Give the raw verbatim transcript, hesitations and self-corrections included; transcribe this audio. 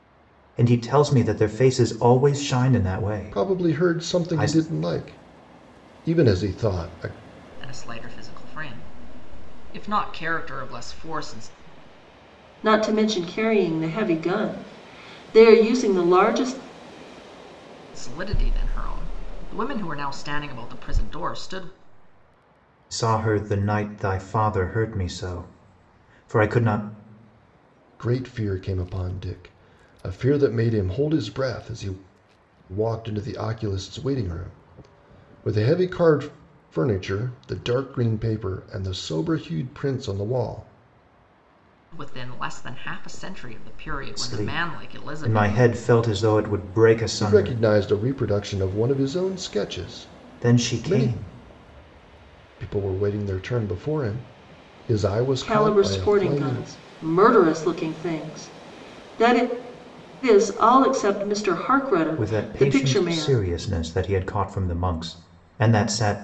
And he tells me that their faces always shine in that way. Probably heard something I he didn't like. Even as he thought. I... And a slighter physical frame. If not character of less force and... Not to mention carrying the heavy gun. They are using the largest... solidity than her own. The women who were now standing about the prison door stood... Saw her the night thy father hurt me so. For I could not... Great fear came upon Dick. A fear that made him hold his breath as he walked into the oculist's waiting room. With the heavy carved furniture, the dark green paper, and the sober-hued prints on the wall. Within less than half a century of the period when Sleep. a man like Elizabeth... And my head felt as though it would break asunder. He recognized a reproduction of one of his own sketches. Then she came. Many people were waiting their turn before him. His eye was Caliber sporting guns. Murderous-looking things. That it is all except Mister Harkrudder, with that patient seriousness that he had caught from the monks, and that sat